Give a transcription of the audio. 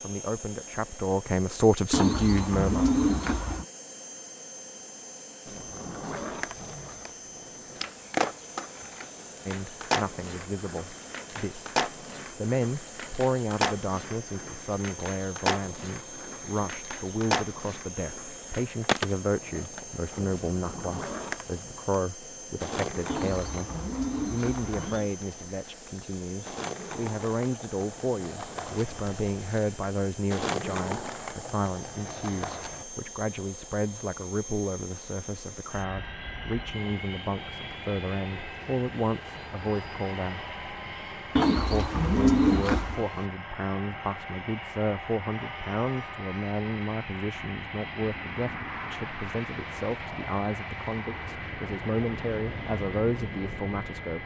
From the opened trapdoor came a sort of subdued murmur. And nothing was visible. The men, pouring out of the darkness into the sudden glare of the lanterns, rushed, bewildered, across the deck. Patience is a virtue, most noble Knuckler, says the Crow, with affected carelessness. You needn't be afraid, Mr. Vetch continues. We have arranged it all for you. A whisper being heard by those nearest the giant, a silence ensues, which gradually spreads like a ripple over the surface of the crowd, reaching even the bunks at the further end. All at once, a voice called out, "Horses are worth £400, bus, my good sir. £400 to a man in my position is not worth the guess which had presented itself to the eyes of the convicts was as momentary as are those of the ithilmatoscope.